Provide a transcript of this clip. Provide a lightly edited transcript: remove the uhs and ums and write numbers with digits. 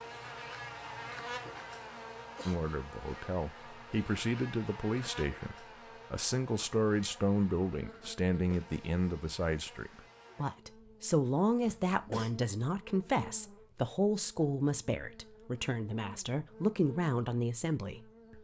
ordered the hotel. He proceeded to the police station, a single-storied stone building standing at the end of a side street. But so long as that one does not confess, the whole school must bear it, returned the master, looking round on the assembly.